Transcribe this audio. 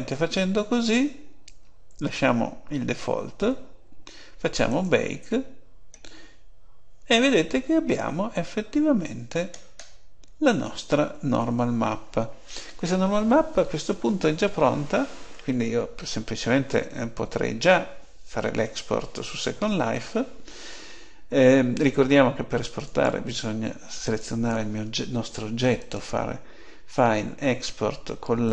Facendo così lasciamo il default, facciamo bake e vedete che abbiamo effettivamente la nostra normal map. Questa normal map a questo punto è già pronta, quindi io semplicemente potrei già fare l'export su Second Life. Ricordiamo che per esportare bisogna selezionare il nostro oggetto, fare File, Export con